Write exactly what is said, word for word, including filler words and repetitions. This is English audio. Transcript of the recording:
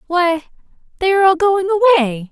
Why, they are all going away.